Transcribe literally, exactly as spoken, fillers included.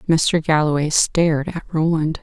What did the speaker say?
Mister Galloway stared at Roland.